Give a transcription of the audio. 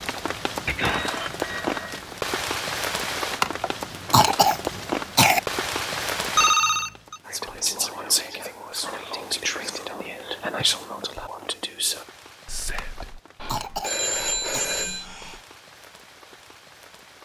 Since I won't say anything more, it's waiting to be treated on the end, and I shall not allow one to do so. Said.